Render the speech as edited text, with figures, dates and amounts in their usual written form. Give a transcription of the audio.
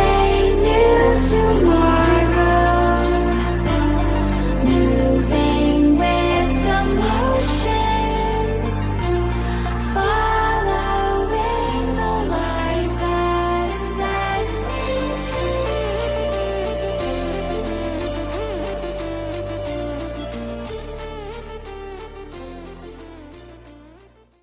(no speech)